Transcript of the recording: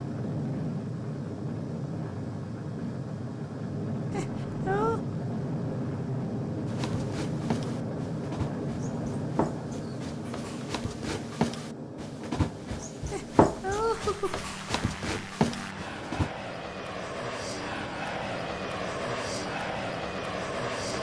(no speech)